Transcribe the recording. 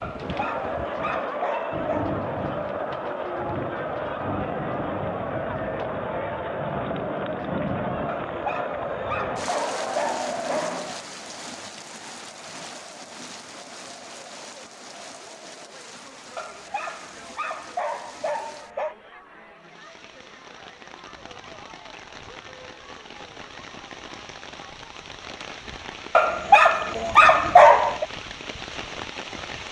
(no speech)